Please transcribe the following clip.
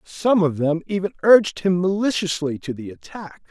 Some of them even urged him maliciously to the attack.